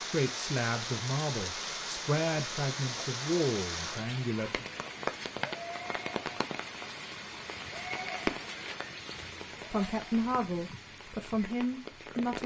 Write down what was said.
Great slabs of marble, squared fragments of wall, and triangular... From Captain Harville, but from him not